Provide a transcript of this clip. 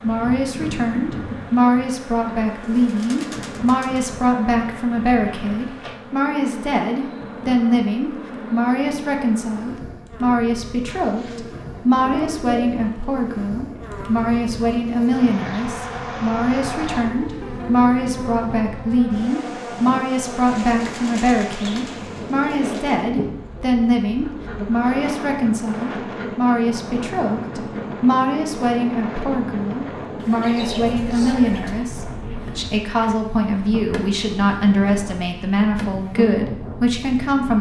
Marius returned. Marius brought back bleeding. Marius brought back from a barricade. Marius dead, then living. Marius reconciled. Marius betrothed. Marius wedding a poor girl. Marius wedding a millionairess. Marius returned. Marius brought back bleeding. Marius brought back from a barricade. Marius dead, then living. Marius reconciled. Marius betrothed. Marius wedding a poor girl. Marius wedding a millionairess. A causal point of view, we should not underestimate the manifold good which can come from